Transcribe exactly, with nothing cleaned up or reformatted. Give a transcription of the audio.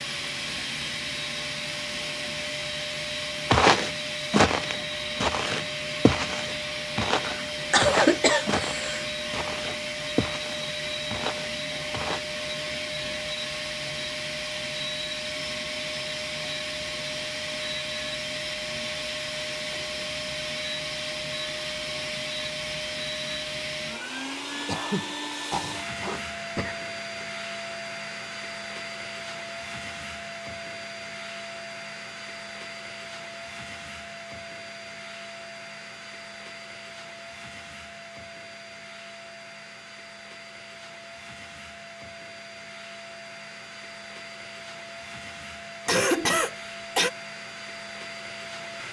(no speech)